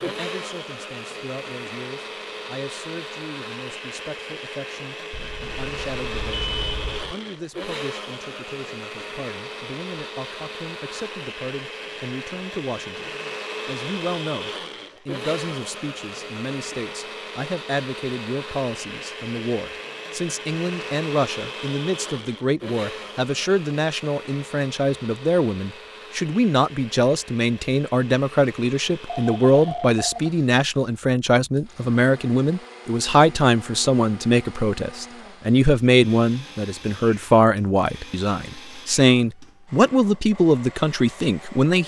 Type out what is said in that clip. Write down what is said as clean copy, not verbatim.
In every circumstance throughout those years, I have served you with the most respectful affection and unshadowed devotion. Under this published interpretation of his pardon, the women at Occoquan accepted the pardon and returned to Washington. As you well know, in dozens of speeches in many states, I have advocated your policies and the war, since England and Russia, in the midst of the Great War, have assured the national enfranchisement of their women. Should we not be jealous to maintain our democratic leadership in the world by the speedy national enfranchisement of American women? It was high time for someone to make a protest, and you have made one that has been heard far and wide. Resign, saying, "What will the people of the country think when they